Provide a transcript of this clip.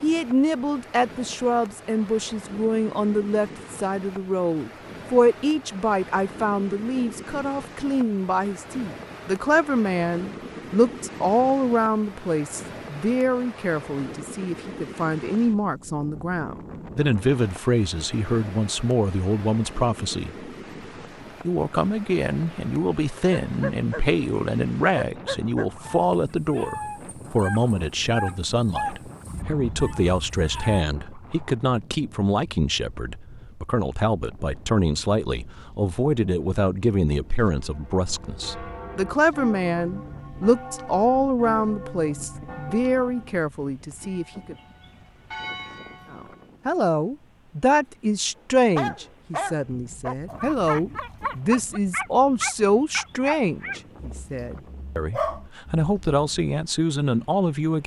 He had nibbled at the shrubs and bushes growing on the left side of the road, for at each bite I found the leaves cut off clean by his teeth. The clever man looked all around the place very carefully to see if he could find any marks on the ground. Then in vivid phrases he heard once more the old woman's prophecy. You will come again, and you will be thin and pale and in rags, and you will fall at the door. For a moment it shadowed the sunlight. Harry took the outstretched hand. He could not keep from liking Shepherd, but Colonel Talbot, by turning slightly, avoided it without giving the appearance of brusqueness. The clever man looked all around the place very carefully to see if he could... Hello, that is strange, he suddenly said. Hello, this is also strange, he said. Harry, and I hope that I'll see Aunt Susan and all of you again.